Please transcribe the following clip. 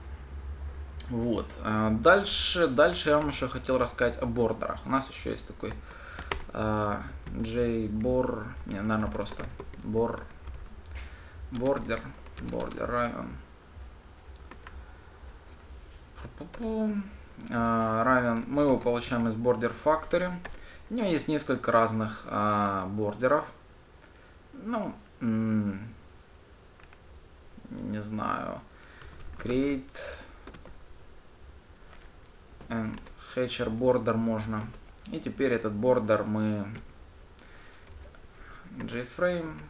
Вот. Дальше я вам еще хотел рассказать о бордерах. У нас еще есть такой JBor, не, наверное, просто border равен. Мы его получаем из Border Factory. У него есть несколько разных бордеров. Ну, не знаю. Create and Hatcher border можно. И теперь этот бордер мы JFrame